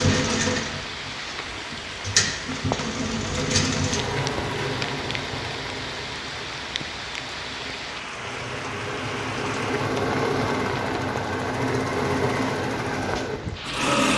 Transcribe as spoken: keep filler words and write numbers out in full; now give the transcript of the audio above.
(no speech)